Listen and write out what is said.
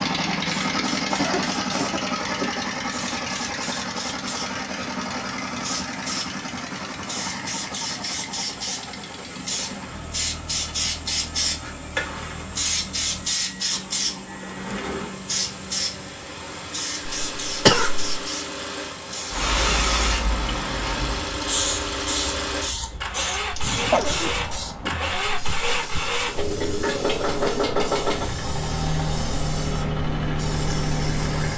(no speech)